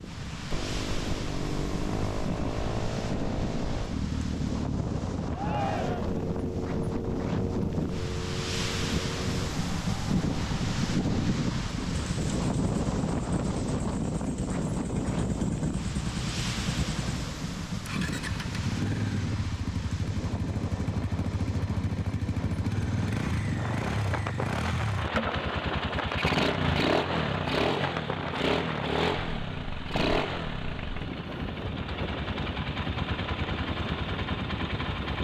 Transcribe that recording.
(no speech)